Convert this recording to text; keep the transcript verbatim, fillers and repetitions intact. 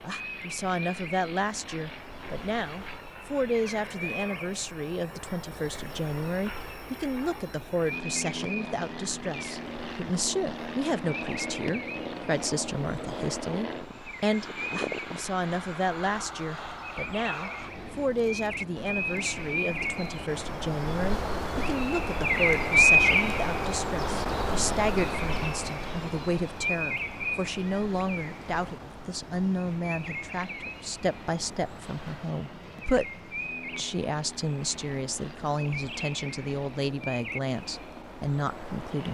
We saw enough of that last year, but now, four days after the anniversary of the twenty-first of January, we can look at the horrid procession without distress. But monsieur, we have no priest here, cried Sister Martha hastily. And we saw enough of that last year, but now, four days after the anniversary of the twenty-first of January, we can look at the horrid procession without distress. She staggered for an instant under the weight of terror, for she no longer doubted that this unknown man had tracked her step by step from her home. But, she asked him mysteriously, calling his attention to the old lady by a glance, and not concluding